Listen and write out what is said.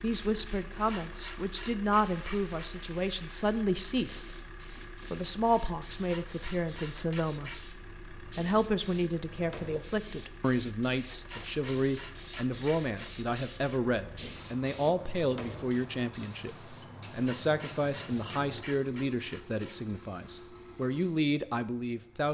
These whispered comments, which did not improve our situation, suddenly ceased, for the smallpox made its appearance in Sonoma, and helpers were needed to care for the afflicted. Stories of knights, of chivalry, and of romance that I have ever read, and they all paled before your championship, and the sacrifice and the high-spirited leadership that it signifies. Where you lead, I believe, thousands